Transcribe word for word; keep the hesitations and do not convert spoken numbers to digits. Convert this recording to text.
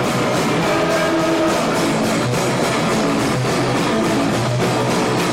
(no speech)